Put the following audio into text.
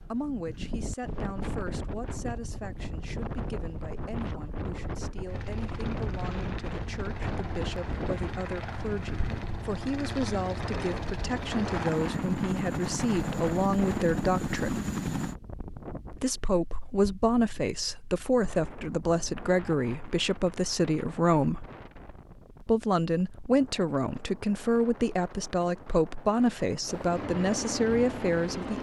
among which he set down first what satisfaction should be given by anyone who should steal anything belonging to the church, the bishop, or the other clergy, for he was resolved to give protection to those whom he had received along with their doctrine. This pope was Boniface, the fourth after the Blessed Gregory, bishop of the city of Rome. Of London went to Rome to confer with the apostolic Pope Boniface about the necessary affairs of the